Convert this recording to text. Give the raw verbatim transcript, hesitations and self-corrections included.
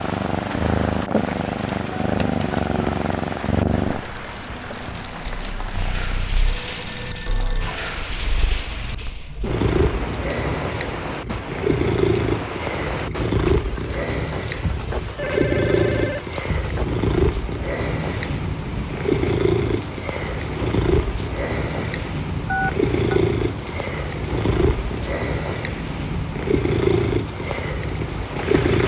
(no speech)